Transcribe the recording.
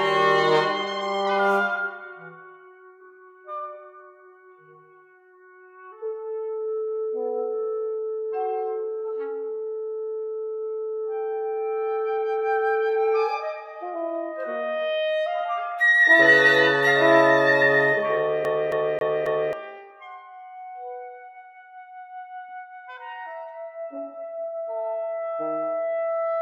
(no speech)